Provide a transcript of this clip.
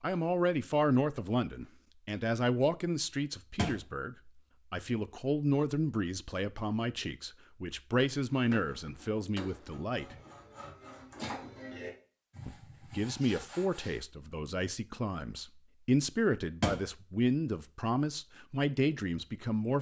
I am already far north of London, and as I walk in the streets of Petersburg, I feel a cold northern breeze play upon my cheeks, which braces my nerves and fills me with delight. Gives me a foretaste of those icy climes. Inspirited by this wind of promise, my daydreams become more